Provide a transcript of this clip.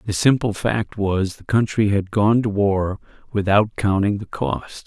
The simple fact was the country had gone to war without counting the cost.